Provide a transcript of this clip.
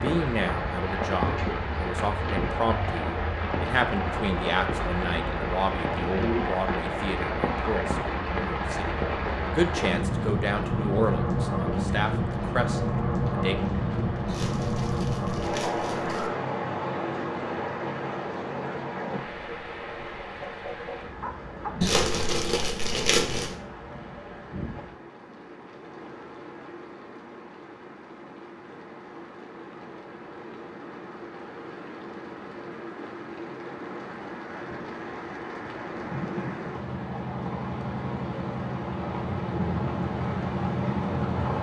Being now out of a job that was offered impromptu, it happened between the acts one night in the lobby of the old Broadway Theater in Pearl Street, New York City. A good chance to go down to New Orleans on the staff of the Crescent, a date.